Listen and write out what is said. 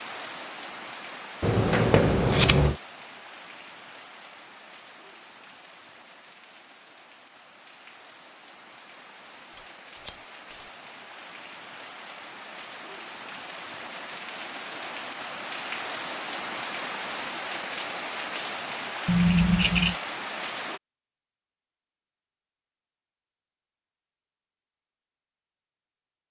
(no speech)